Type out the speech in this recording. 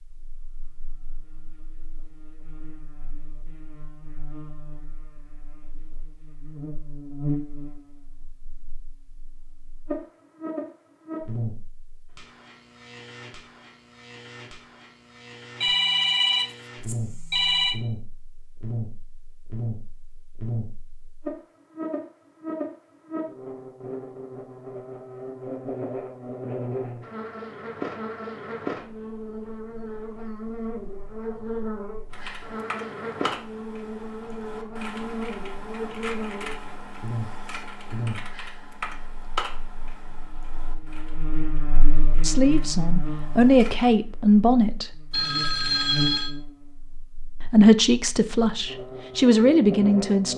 Sleeves on, only a cape and bonnet. And her cheeks to flush. She was really beginning to